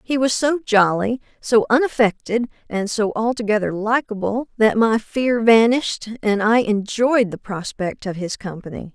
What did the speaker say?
He was so jolly, so unaffected, and so altogether likable that my fear vanished, and I enjoyed the prospect of his company.